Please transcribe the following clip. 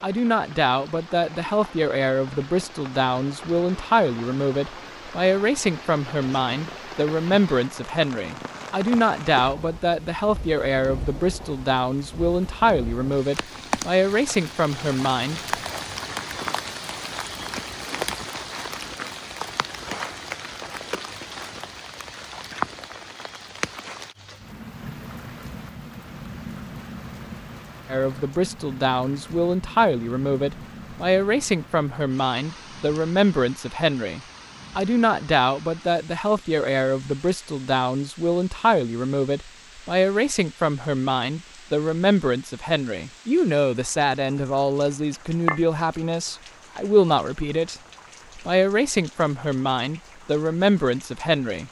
I do not doubt but that the healthier air of the Bristol Downs will entirely remove it, by erasing from her mind the remembrance of Henry. I do not doubt but that the healthier air of the Bristol Downs will entirely remove it, by erasing from her mind of the Bristol Downs will entirely remove it, by erasing from her mind the remembrance of Henry. I do not doubt but that the healthier air of the Bristol Downs will entirely remove it, by erasing from her mind the remembrance of Henry. You know the sad end of all Leslie's connubial happiness. I will not repeat it. By erasing from her mind the remembrance of Henry.